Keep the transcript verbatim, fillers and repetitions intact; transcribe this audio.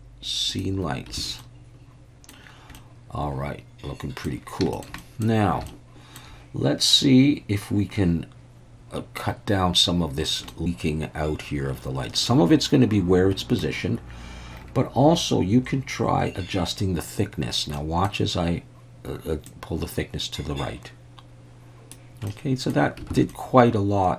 scene lights. All right, looking pretty cool. Now, let's see if we can uh, cut down some of this leaking out here of the light. Some of it's going to be where it's positioned, but also you can try adjusting the thickness. Now watch as I uh, uh, pull the thickness to the right. Okay, so that did quite a lot